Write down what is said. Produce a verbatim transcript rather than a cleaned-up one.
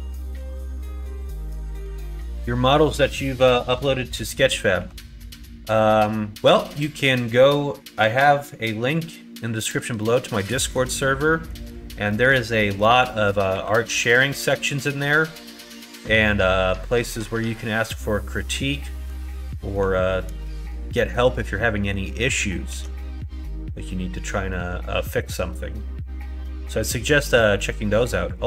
your models that you've uh, uploaded to Sketchfab. Um, well, you can go, I have a link in the description below to my Discord server, and there is a lot of uh, art sharing sections in there, and uh, places where you can ask for critique or uh, get help if you're having any issues, like you need to try and uh, uh, fix something. So I suggest uh, checking those out.